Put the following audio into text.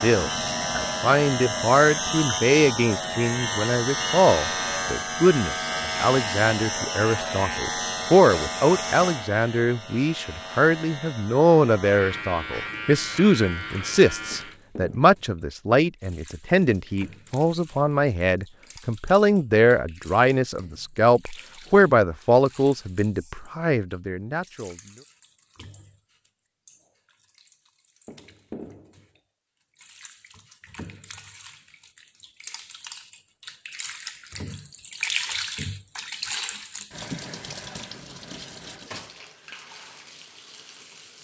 Still, I find it hard to inveigh against kings when I recall the goodness of Alexander to Aristotle. For without Alexander, we should hardly have known of Aristotle. Miss Susan insists that much of this light and its attendant heat falls upon my head, compelling there a dryness of the scalp, whereby the follicles have been deprived of their natural...